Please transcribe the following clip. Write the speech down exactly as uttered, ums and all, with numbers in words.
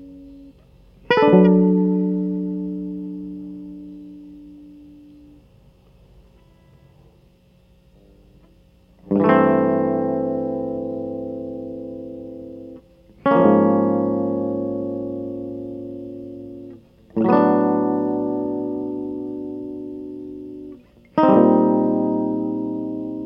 (no speech)